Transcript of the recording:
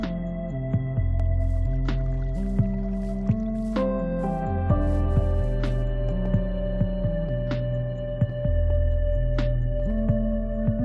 (no speech)